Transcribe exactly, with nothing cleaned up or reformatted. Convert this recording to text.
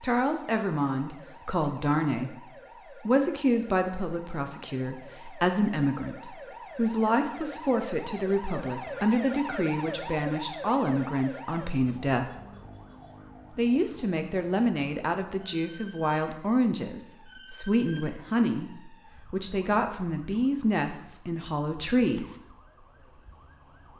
Charles Evrémonde, called Darnay, was accused by the public prosecutor as an emigrant, whose life was forfeit to the Republic under the decree which banished all emigrants on pain of death. They used to make their lemonade out of the juice of wild oranges, sweetened with honey, which they got from the bees' nests in hollow trees.